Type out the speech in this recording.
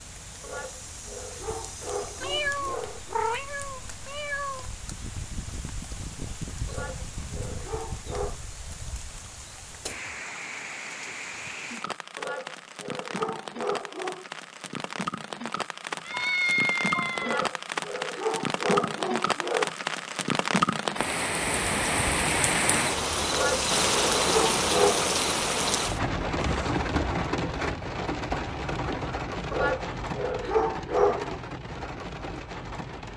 (no speech)